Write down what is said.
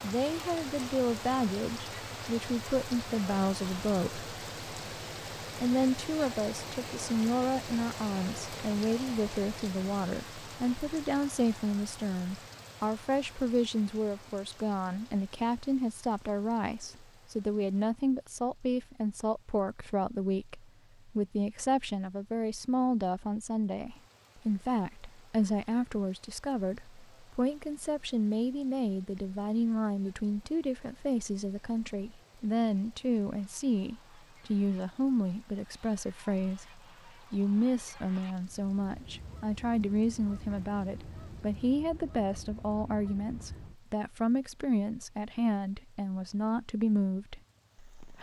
They had a good deal of baggage, which we put into the bows of the boat. And then 2 of us took the Senora in our arms and waded with her through the water, and put her down safely in the stern. Our fresh provisions were of course gone, and the captain had stopped our rice, so that we had nothing but salt beef and salt pork throughout the week, with the exception of a very small duff on Sunday. In fact, as I afterwards discovered, Point Conception may be made the dividing line between 2 different faces of the country. Then, too, at sea, to use a homely but expressive phrase, you miss a man so much. I tried to reason with him about it, but he had the best of all arguments, that from experience at hand, and was not to be moved.